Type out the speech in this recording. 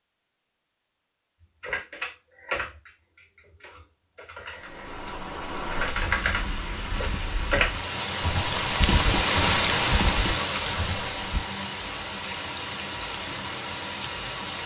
(no speech)